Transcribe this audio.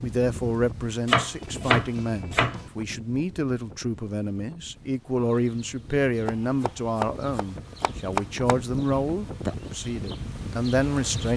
We therefore represent 6 fighting men. If we should meet a little troop of enemies, equal or even superior in number to our own, shall we charge them roll? Proceeded, and then restrain